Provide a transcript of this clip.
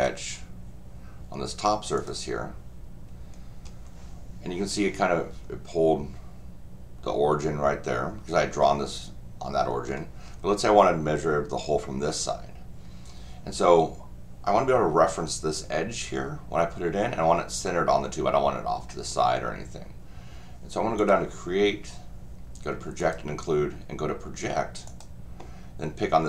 edge on this top surface here, and you can see it pulled the origin right there because I had drawn this on that origin. But let's say I wanted to measure the hole from this side, and so I want to be able to reference this edge here when I put it in, and I want it centered on the tube. I don't want it off to the side or anything. And so I'm going to go down to Create, go to Project and Include, and go to Project, then pick on this